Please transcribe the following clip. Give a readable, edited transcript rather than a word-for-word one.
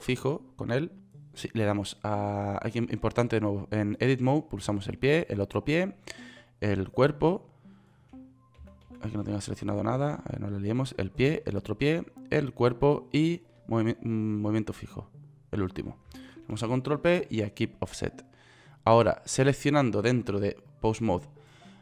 fijo con él. Sí, le damos a aquí importante de nuevo. En Edit Mode pulsamos el pie, el otro pie, el cuerpo. Aquí no tengo seleccionado nada, no le liemos. El pie, el otro pie, el cuerpo y movimiento fijo, el último. Vamos a Control P y a Keep Offset. Ahora, seleccionando dentro de Pose Mode